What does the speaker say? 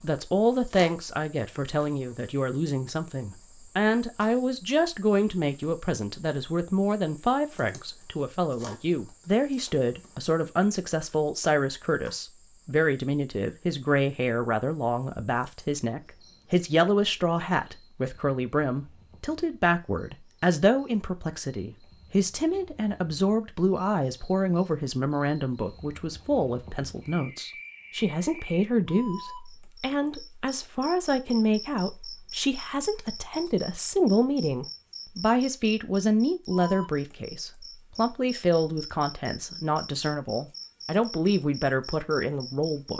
That's all the thanks I get for telling you that you are losing something. And I was just going to make you a present that is worth more than 5 francs to a fellow like you." There he stood, a sort of unsuccessful Cyrus Curtis, very diminutive, his gray hair rather long abaft his neck, his yellowish straw hat with curly brim tilted backward as though in perplexity, his timid and absorbed blue eyes poring over his memorandum book which was full of penciled notes. "She hasn't paid her dues. And, as far as I can make out, she hasn't attended a single meeting." By his feet was a neat leather briefcase, plumply filled with contents not discernible. "I don't believe we'd better put her in the roll book,"